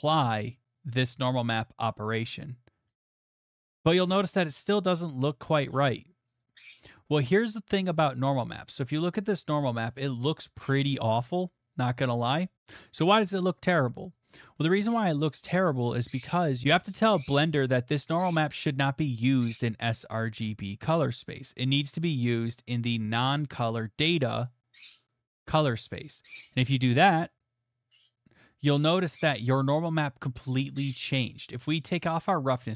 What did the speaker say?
apply this normal map operation. But you'll notice that it still doesn't look quite right. Well, here's the thing about normal maps. So if you look at this normal map, it looks pretty awful, not gonna lie. So why does it look terrible? Well, the reason why it looks terrible is because you have to tell Blender that this normal map should not be used in sRGB color space. It needs to be used in the non-color data color space. And if you do that, you'll notice that your normal map completely changed. If we take off our roughness